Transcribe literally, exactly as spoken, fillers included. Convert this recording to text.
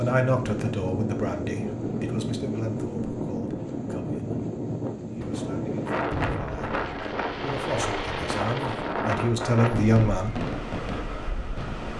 When I knocked at the door with the brandy, it was Mister Glenthorpe who called, "Come in." He was standing in front of the fire with a fossil in his hand, and he was telling the young man